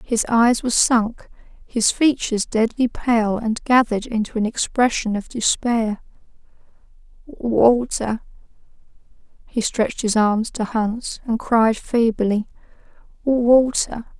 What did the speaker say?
His eyes were sunk, his features deadly pale and gathered into an expression of despair. "Walter!" He stretched his arms to Hans and cried feebly, "Walter,